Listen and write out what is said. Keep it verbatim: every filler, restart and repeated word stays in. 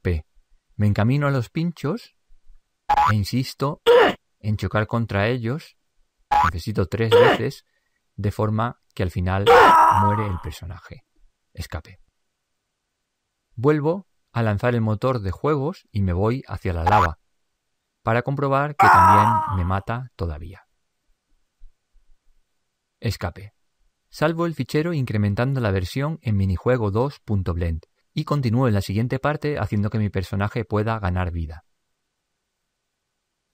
P. Me encamino a los pinchos e insisto en chocar contra ellos. Necesito tres veces, de forma que al final muere el personaje. Escape. Vuelvo a lanzar el motor de juegos y me voy hacia la lava, para comprobar que también me mata todavía. Escape. Salvo el fichero incrementando la versión en minijuego dos punto blend y continúo en la siguiente parte haciendo que mi personaje pueda ganar vida.